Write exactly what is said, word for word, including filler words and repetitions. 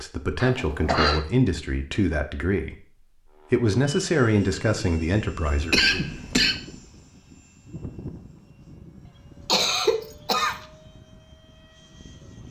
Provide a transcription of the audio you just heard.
the potential control of industry to that degree. It was necessary in discussing the enterpriser.